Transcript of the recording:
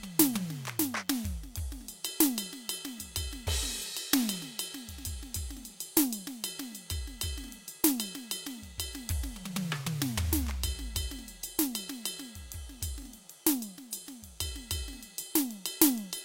(no speech)